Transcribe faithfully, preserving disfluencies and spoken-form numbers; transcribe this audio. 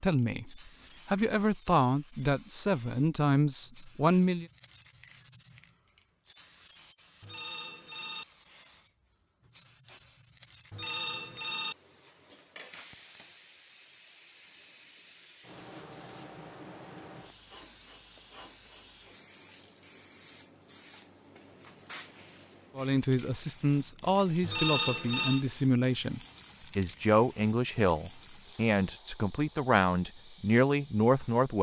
Tell me, have you ever thought that seven times one million... calling to his assistance all his philosophy and dissimulation is Joe English Hill, and to complete the round, nearly north-northwest